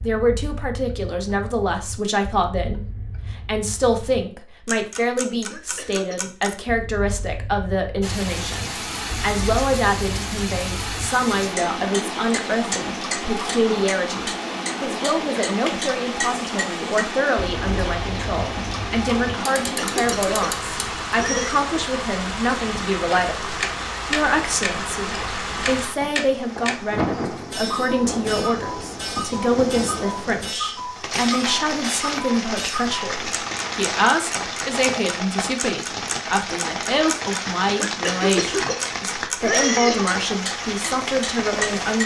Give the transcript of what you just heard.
There were 2 particulars, nevertheless, which I thought then, and still think, might fairly be stated as characteristic of the intonation, as well adapted to convey some idea of its unearthly peculiarity. His guilt was at no period positively or thoroughly under my control, and in regard to clairvoyance, I could accomplish with him nothing to be relied upon. Your Excellency, they say they have got Redmond, according to your orders, to go against the French, and they shouted something about treachery. He asked as I had anticipated, after the health of my relations, that M. Valdemar should be suffered to remain